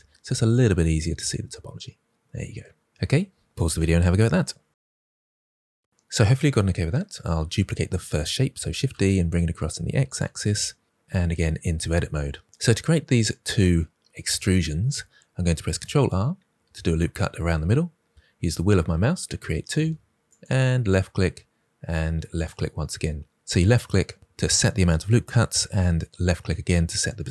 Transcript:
So it's a little bit easier to see the topology. There you go. Okay, pause the video and have a go at that. So hopefully you've gotten okay with that. I'll duplicate the first shape, so Shift D and bring it across in the X-axis and again into edit mode. So to create these two extrusions, I'm going to press Ctrl R to do a loop cut around the middle, use the wheel of my mouse to create two, and left click once again. So you left click to set the amount of loop cuts and left click again to set the